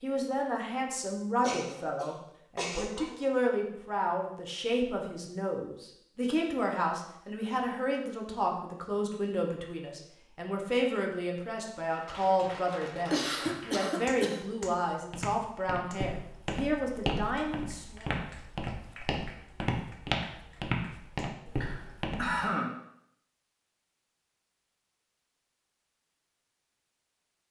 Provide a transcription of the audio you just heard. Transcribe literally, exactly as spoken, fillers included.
He was then a handsome, rugged fellow, and particularly proud of the shape of his nose. They came to our house, and we had a hurried little talk with a closed window between us, and were favorably impressed by our tall brother Ben, who had very blue eyes and soft brown hair. Here was the diamond swan.